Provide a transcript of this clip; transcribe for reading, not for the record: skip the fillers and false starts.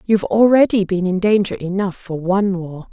You've already been in danger enough for one war.